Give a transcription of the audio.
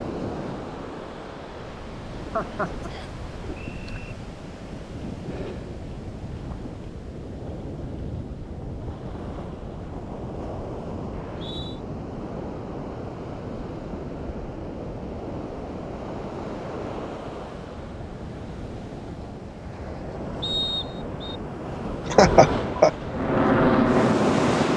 (no speech)